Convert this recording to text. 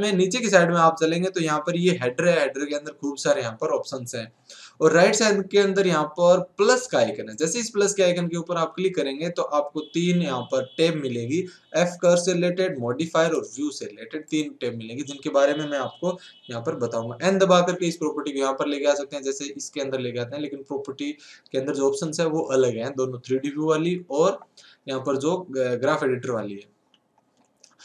नीचे की साइड में आप चलेंगे तो यहाँ पर ये हेडर है, हेडर के अंदर खूब सारे यहाँ पर ऑप्शंस हैं और राइट साइड के अंदर यहाँ पर प्लस का आइकन है। जैसे इस प्लस के आइकन के ऊपर आप क्लिक करेंगे तो आपको 3 यहाँ पर टैब मिलेगी, एफ कर्व से रिलेटेड, मॉडिफायर और व्यू से रिलेटेड 3 टैब मिलेंगी, जिनके बारे में मैं आपको यहाँ पर बताऊंगा। एन दबा करके इस प्रॉपर्टी को यहाँ पर लेके आ सकते हैं, जैसे इसके अंदर लेके आते हैं, लेकिन प्रॉपर्टी के अंदर जो ऑप्शन है वो अलग है, दोनों 3D व्यू वाली और यहाँ पर जो ग्राफ एडिटर वाली है।